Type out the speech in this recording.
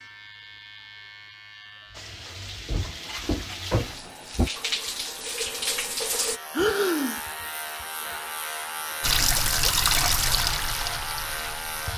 (no speech)